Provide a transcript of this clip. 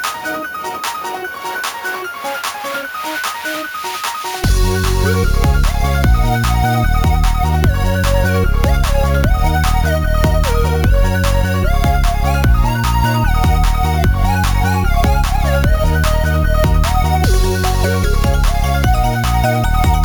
(no speech)